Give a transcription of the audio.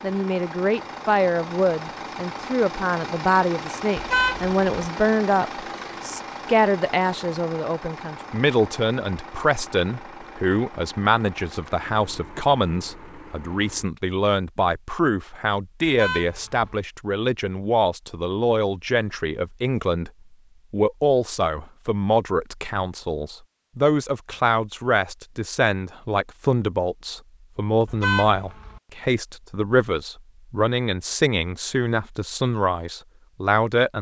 Then he made a great fire of wood, and threw upon it the body of the snake, and when it was burned up, scattered the ashes over the open country. Middleton and Preston, who, as managers of the House of Commons, had recently learned by proof how dear the established religion was to the loyal gentry of England, were also for moderate counsels. Those of Cloud's Rest descend like thunderbolts for more than a mile. Haste to the rivers, running and singing soon after sunrise, louder and